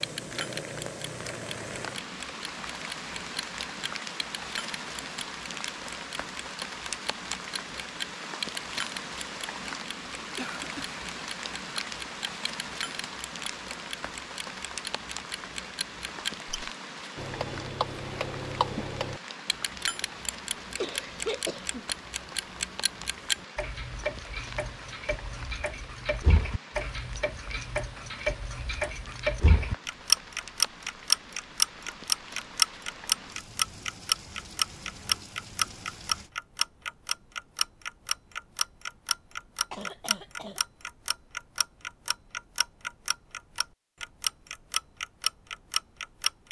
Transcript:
(no speech)